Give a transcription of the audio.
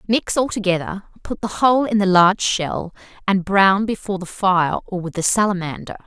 Mix all together, put the whole in the large shell, and brown before the fire or with the salamander.